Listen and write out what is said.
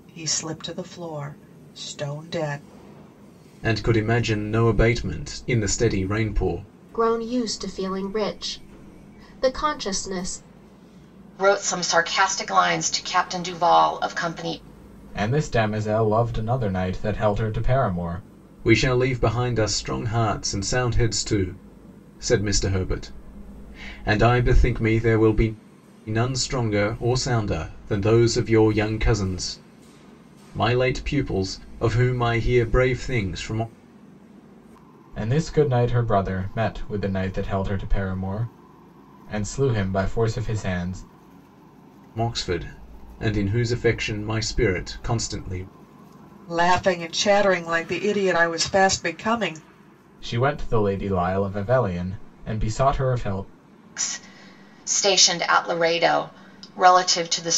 he slipped to the floor, stone dead, and could imagine no abatement in the steady rainpour. Grown used to feeling rich. The consciousness. Wrote some sarcastic lines to Captain Duval of Company. And this damoiselle loved another knight that held her to paramour. We shall leave behind us strong hearts and sound heads too, said Mr. Herbert. And I bethink me there will be none stronger or sounder than those of your young cousins, my late pupils, of whom I hear brave things from. And this good knight her brother met with the knight that held her to paramour, and slew him by force of his hands, Oxford, and in whose affection my spirit constantly. Laughing and chattering like the idiot I was fast becoming, she went to the Lady Lisle of Avelion, and besought her of help. Stationed at Laredo, relative to the